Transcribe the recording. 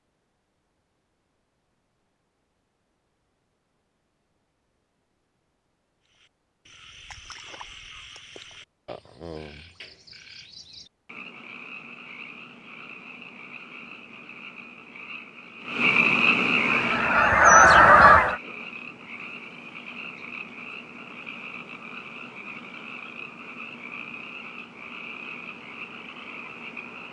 (no speech)